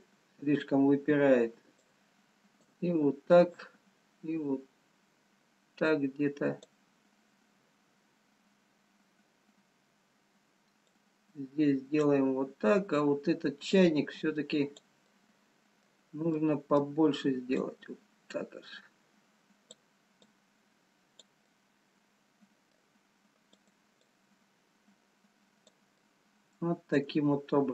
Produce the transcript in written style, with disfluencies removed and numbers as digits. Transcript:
слишком выпирает. И вот так где-то здесь сделаем вот так, а вот этот чайник все-таки нужно побольше сделать. Вот так аж. Вот таким вот образом.